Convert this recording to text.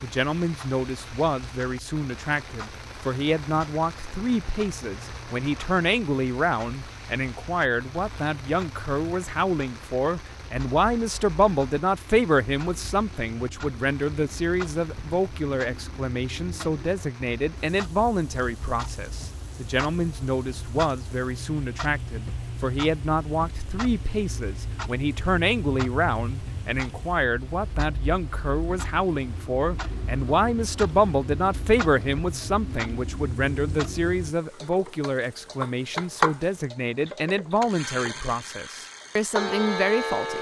The gentleman's notice was very soon attracted, for he had not walked 3 paces when he turned angrily round and inquired what that young cur was howling for, and why Mr. Bumble did not favor him with something which would render the series of vocabular exclamations so designated an involuntary process. The gentleman's notice was very soon attracted, for he had not walked 3 paces when he turned angrily round and inquired what that young cur was howling for, and why Mr. Bumble did not favor him with something which would render the series of vocabular exclamations so designated an involuntary process. There's something very faulty.